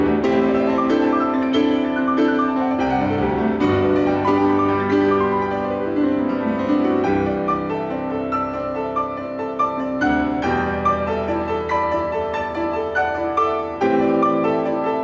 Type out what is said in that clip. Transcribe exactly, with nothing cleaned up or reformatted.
(no speech)